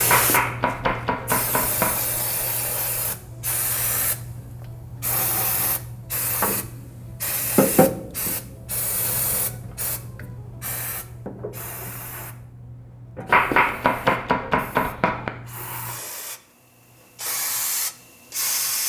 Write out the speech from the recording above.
(no speech)